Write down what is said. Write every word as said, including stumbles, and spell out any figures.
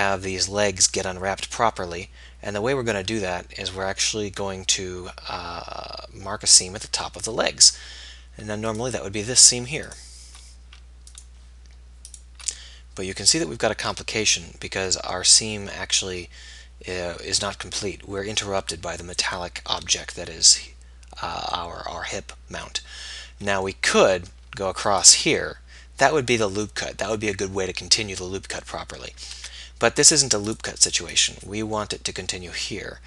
have these legs get unwrapped properly. And the way we're going to do that is we're actually going to uh, mark a seam at the top of the legs. And then normally that would be this seam here. But you can see that we've got a complication because our seam actually uh, is not complete. We're interrupted by the metallic object that is uh, our, our hip mount. Now we could go across here. That would be the loop cut. That would be a good way to continue the loop cut properly. But this isn't a loop cut situation. We want it to continue here.